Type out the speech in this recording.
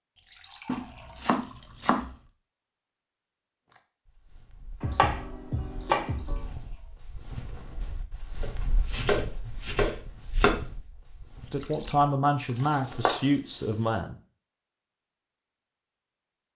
At what time a man should marry? Pursuits of man.